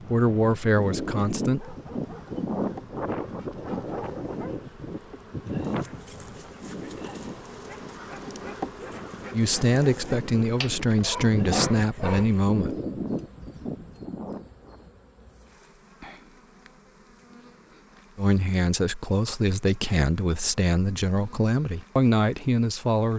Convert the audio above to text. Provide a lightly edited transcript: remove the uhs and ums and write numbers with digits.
Border warfare was constant. You stand expecting the overstrained string to snap at any moment. Join hands as closely as they can to withstand the general calamity. One night, he and his followers